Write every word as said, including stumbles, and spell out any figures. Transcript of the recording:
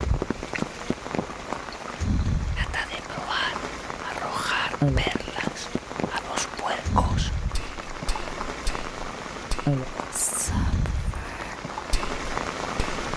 Trata de probar arrojar perlas a los puercos.